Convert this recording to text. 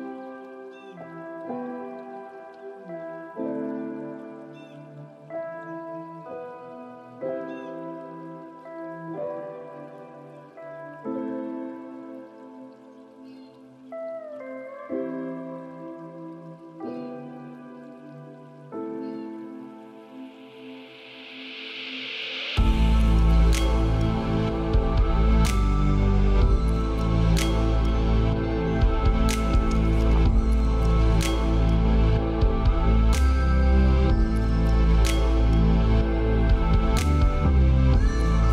(no speech)